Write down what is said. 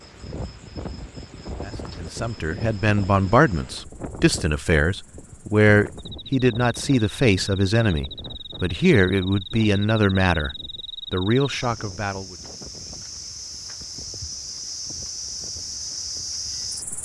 In Sumter had been bombardments, distant affairs, where he did not see the face of his enemy. But here it would be another matter. The real shock of battle would...